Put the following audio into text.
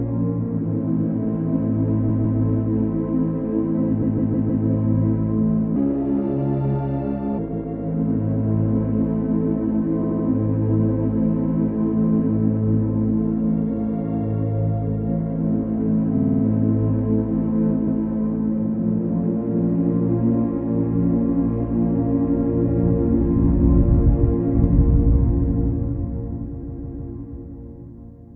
(no speech)